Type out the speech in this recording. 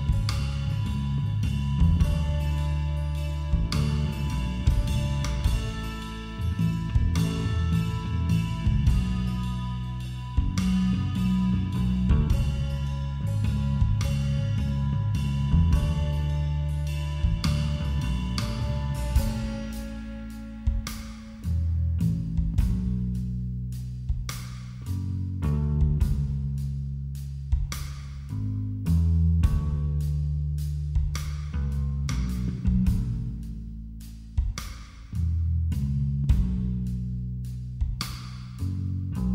(no speech)